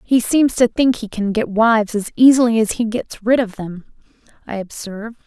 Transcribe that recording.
He seems to think he can get wives as easily as he gets rid of them, I observe.